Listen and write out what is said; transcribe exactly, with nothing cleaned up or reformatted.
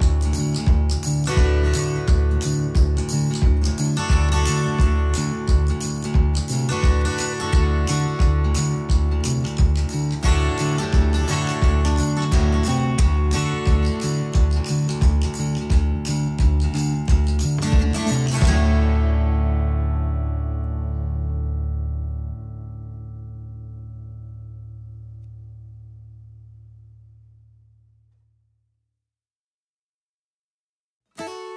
(no speech)